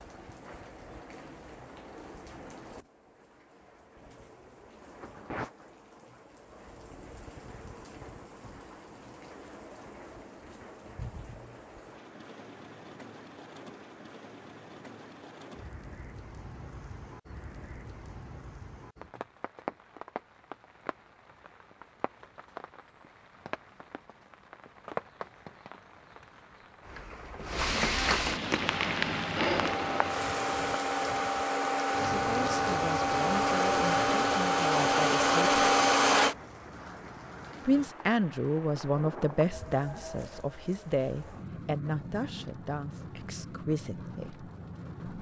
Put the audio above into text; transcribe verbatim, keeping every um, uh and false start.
Prince Andrew was one of the best dancers of his day, and Natasha danced exquisitely.